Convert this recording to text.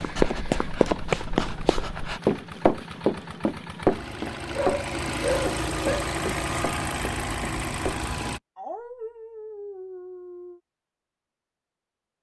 (no speech)